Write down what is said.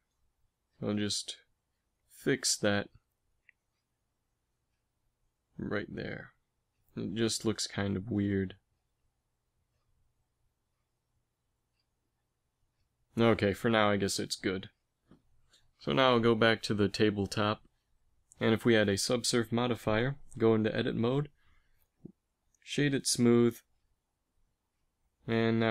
I'll just fix that right there. It just looks kind of weird. Okay, for now I guess it's good. So now I'll go back to the tabletop, and if we add a subsurf modifier, go into edit mode, shade it smooth, and now